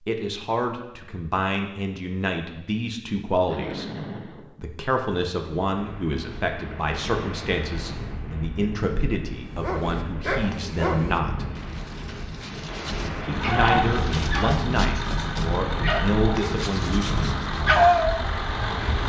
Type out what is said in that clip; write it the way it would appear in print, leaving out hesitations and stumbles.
It is hard to combine and unite these two qualities: the carefulness of one who is affected by circumstances, and the intrepidity of one who heeds them not. Keep neither a blunt knife nor an ill-disciplined looseness.